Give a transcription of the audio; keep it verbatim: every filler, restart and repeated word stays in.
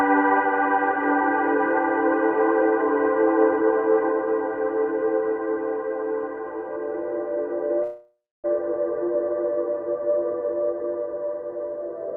(no speech)